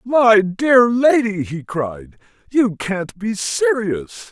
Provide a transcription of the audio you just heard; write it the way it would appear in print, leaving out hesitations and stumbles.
"My dear lady," he cried, "you can't be serious."